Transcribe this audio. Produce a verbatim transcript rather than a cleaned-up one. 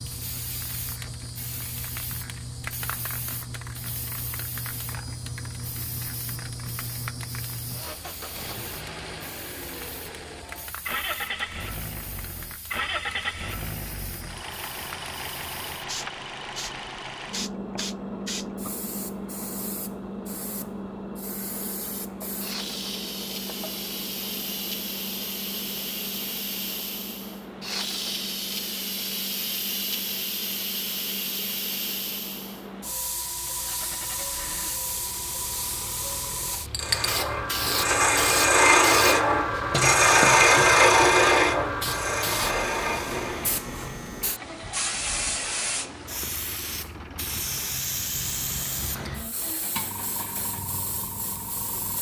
(no speech)